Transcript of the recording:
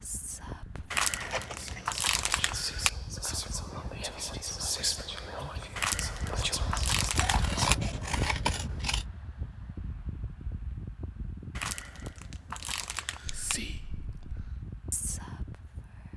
(no speech)